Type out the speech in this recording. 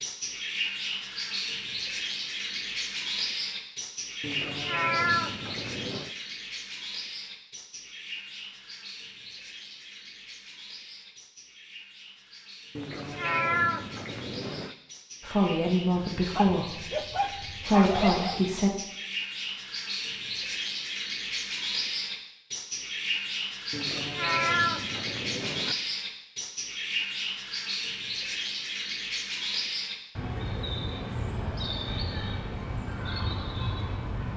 Folly any more than before, whereupon he said,